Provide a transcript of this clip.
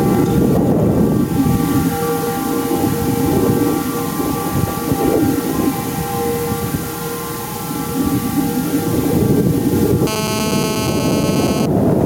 (no speech)